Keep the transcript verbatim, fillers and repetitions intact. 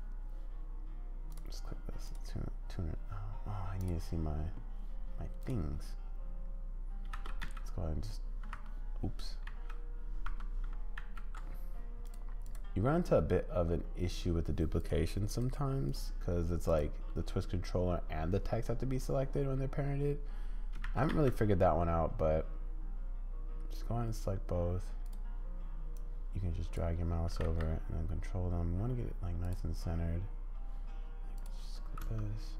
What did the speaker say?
Just click this. two hundred. Oh, I need to see my my things. Let's go ahead and just. Oops. You run into a bit of an issue with the duplication sometimes because it's like the twist controller and the text have to be selected when they're parented. I haven't really figured that one out, but just go ahead and select both. You can just drag your mouse over it and then control them. I want to get it like nice and centered. Just click this.